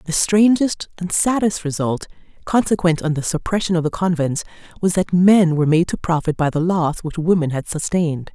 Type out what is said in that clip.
The strangest and saddest result, consequent on the suppression of the convents, was that men were made to profit by the loss which women had sustained.